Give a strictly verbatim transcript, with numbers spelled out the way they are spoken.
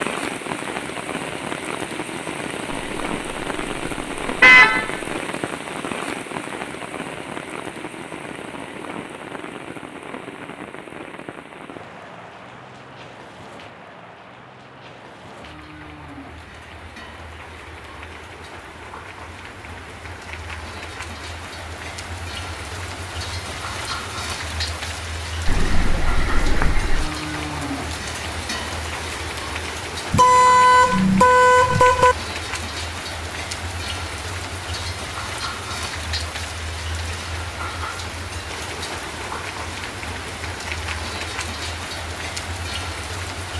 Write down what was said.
(no speech)